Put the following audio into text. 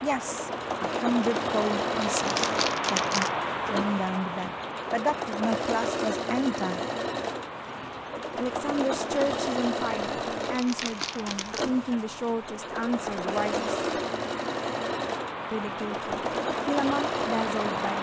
Yes, 100 gold pieces, said he, throwing down the bag. But doctor, my class was anytime. Alexander's church is on fire, answered Huang, thinking the shortest answer the wisest. Dedicated. Philemon, dazzled by